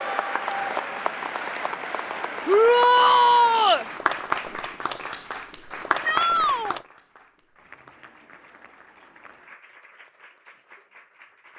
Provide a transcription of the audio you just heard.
(no speech)